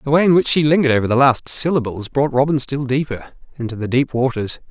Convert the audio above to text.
The way in which she lingered over the last syllables brought Robin still deeper into the deep waters